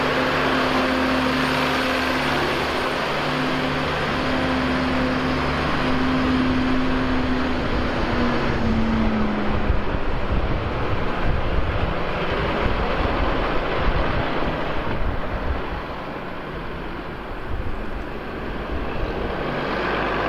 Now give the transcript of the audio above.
(no speech)